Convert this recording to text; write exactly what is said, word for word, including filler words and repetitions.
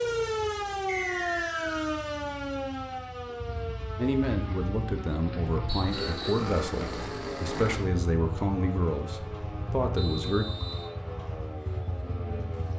Many men would look at them over a pint or quart vessel, especially as they were comely girls, thought that it was very